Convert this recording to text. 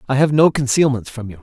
I have no concealments from you.